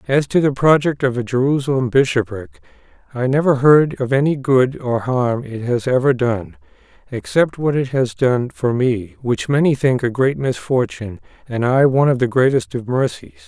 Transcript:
As to the project of a Jerusalem bishopric, I never heard of any good or harm it has ever done, except what it has done for me, which many think a great misfortune, and I one of the greatest of mercies.